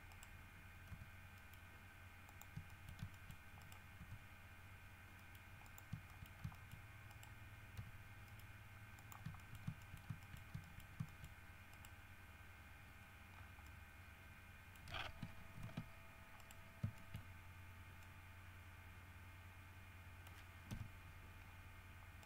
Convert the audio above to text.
(no speech)